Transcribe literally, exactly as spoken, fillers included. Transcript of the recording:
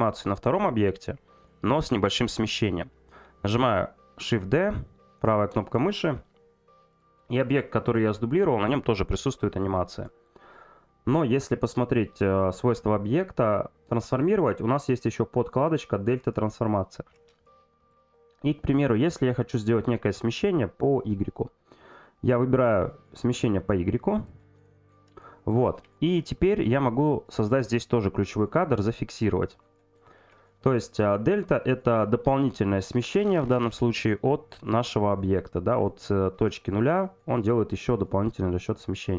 анимацию на втором объекте, но с небольшим смещением. Нажимаю Shift-D, правая кнопка мыши, и объект, который я сдублировал, на нем тоже присутствует анимация. Но если посмотреть э, свойства объекта, трансформировать, у нас есть еще подкладочка Дельта трансформация. И, к примеру, если я хочу сделать некое смещение по Y, я выбираю смещение по Y. Вот. И теперь я могу создать здесь тоже ключевой кадр, зафиксировать. То есть э, дельта — это дополнительное смещение в данном случае от нашего объекта. Да, от э, точки нуля он делает еще дополнительный расчет смещения.